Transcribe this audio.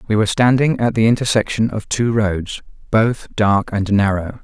We were standing at the intersection of two roads, both dark and narrow.